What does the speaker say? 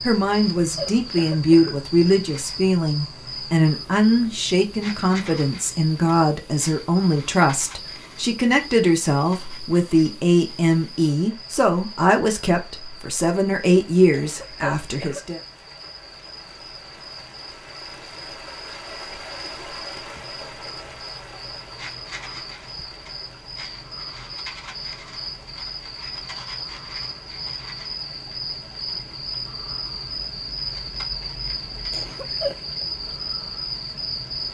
Her mind was deeply imbued with religious feeling and an unshaken confidence in God as her only trust. She connected herself with the AME, so I was kept for 7 or 8 years after his death.